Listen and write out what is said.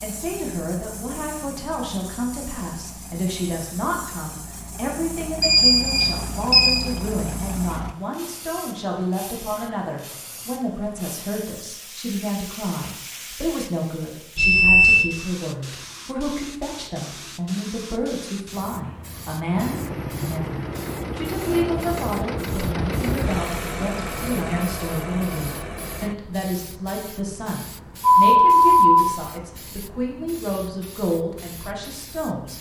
and say to her that what I foretell shall come to pass, and if she does not come, everything in the kingdom shall fall into ruin, and not one stone shall be left upon another." When the princess heard this, she began to cry, but it was no good. She had to keep her word. For who can fetch them? Only the birds who fly. A man? Never. She took leave of her father, put money in her belt, went to the iron store of the moon, and that is like the sun. Make him give you, besides, the queenly robes of gold and precious stones,